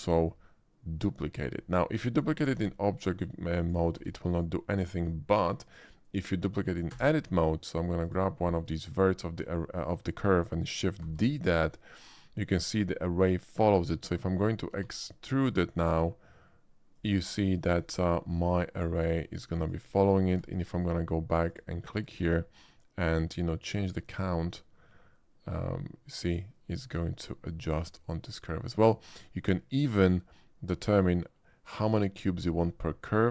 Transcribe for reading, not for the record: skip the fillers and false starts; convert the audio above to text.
also duplicate it. Now, if you duplicate it in object mode, it will not do anything, but if you duplicate in edit mode, so I'm going to grab one of these verts of the curve and shift D that, you can see the array follows it. So if I'm going to extrude it now, you see that my array is going to be following it. And if I'm going to go back and click here and, you know, change the count, see, it's going to adjust on this curve as well. You can even determine how many cubes you want per curve.